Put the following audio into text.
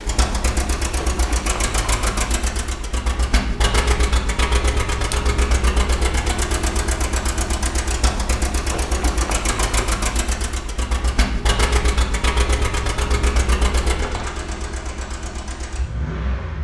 (no speech)